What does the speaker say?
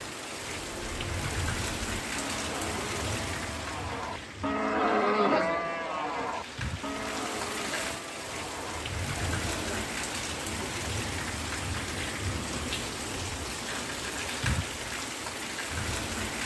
(no speech)